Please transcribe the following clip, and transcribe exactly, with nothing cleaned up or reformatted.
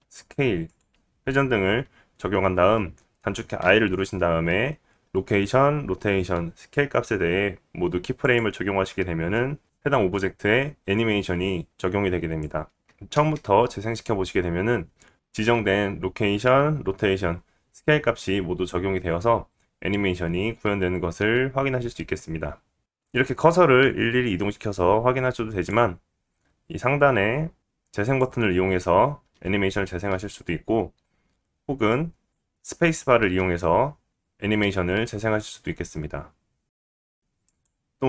스케일, 회전 등을 적용한 다음 단축키 I를 누르신 다음에 로케이션, 로테이션, 스케일 값에 대해 모두 키프레임을 적용하시게 되면은 해당 오브젝트에 애니메이션이 적용이 되게 됩니다. 처음부터 재생시켜 보시게 되면은 지정된 로케이션, 로테이션, 스케일 값이 모두 적용이 되어서 애니메이션이 구현되는 것을 확인하실 수 있겠습니다. 이렇게 커서를 일일이 이동시켜서 확인하셔도 되지만 이 상단에 재생 버튼을 이용해서 애니메이션을 재생하실 수도 있고 혹은 스페이스바를 이용해서 애니메이션을 재생하실 수도 있겠습니다. 또